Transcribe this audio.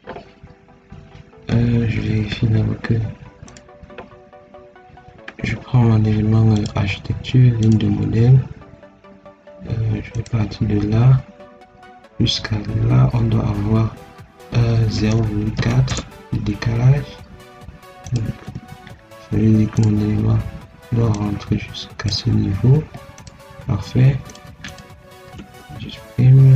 Je vérifie d'abord que je prends mon élément architecture, ligne de modèle. Je vais partir de là jusqu'à là. On doit avoir 0,4 de décalage. Donc, ça veut dire que mon élément doit rentrer jusqu'à ce niveau. Parfait. J'exprime.